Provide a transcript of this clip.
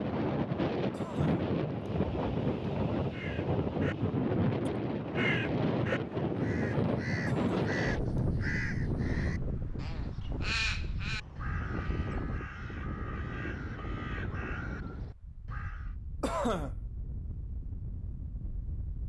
(no speech)